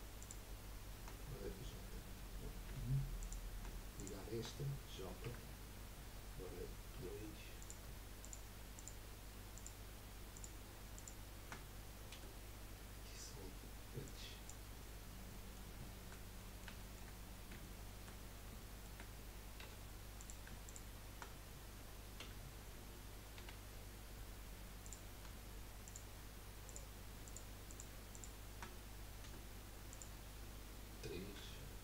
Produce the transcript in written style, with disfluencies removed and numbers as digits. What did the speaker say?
Vou ligar esta, J, agora 2, aqui são antes.